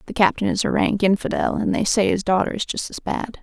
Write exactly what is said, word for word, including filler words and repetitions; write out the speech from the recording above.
The captain is a rank infidel, and they say his daughter is just as bad.